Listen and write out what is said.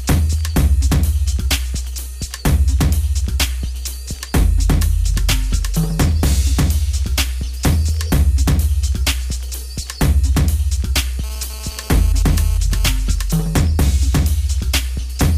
(no speech)